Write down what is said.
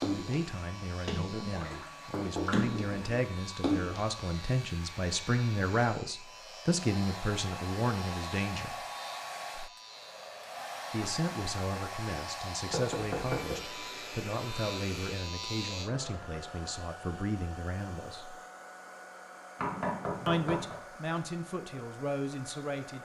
In the daytime, they are a noble enemy, always warning their antagonist of their hostile intentions by springing their rattles, thus giving the person a warning of his danger. The ascent was, however, commenced and successfully accomplished, but not without labor and an occasional resting place being sought for breathing their animals. Behind which mountain foothills rose in serrated